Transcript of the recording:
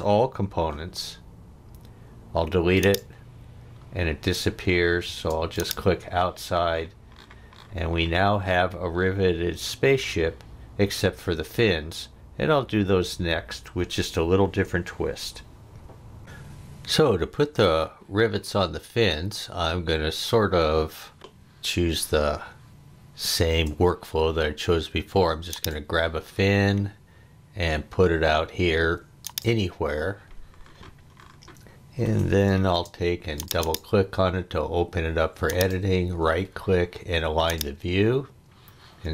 all components. I'll delete it and it disappears, so I'll just click outside, and we now have a riveted spaceship except for the fins, and I'll do those next with just a little different twist. So to put the rivets on the fins, I'm going to sort of choose the same workflow that I chose before. I'm just going to grab a fin and put it out here anywhere, and then I'll take and double click on it to open it up for editing, right click and align the view.